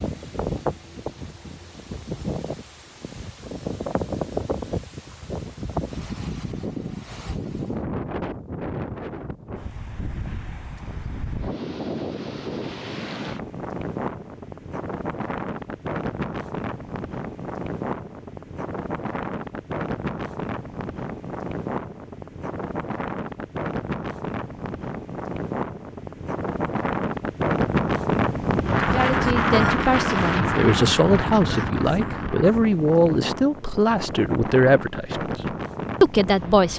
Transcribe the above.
There is a solid house, if you like, but every wall is still plastered with their advertisements. Look at that boy's